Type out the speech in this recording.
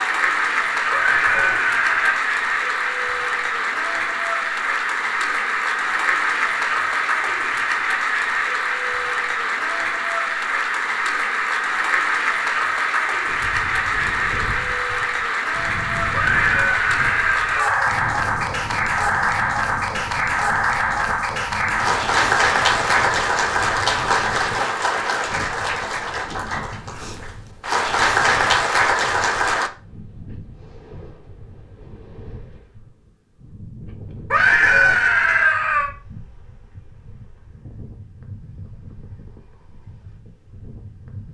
(no speech)